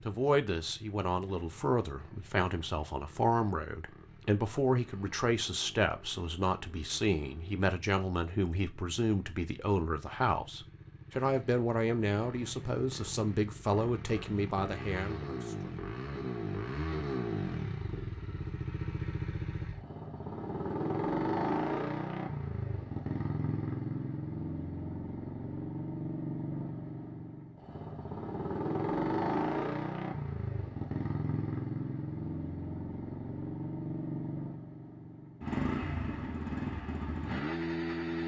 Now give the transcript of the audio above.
To avoid this, he went on a little further and found himself on a farm road. And before he could retrace his steps so as not to be seen, he met a gentleman whom he presumed to be the owner of the house. "Should I have been what I am now, do you suppose, if some big fellow had taken me by the hand?"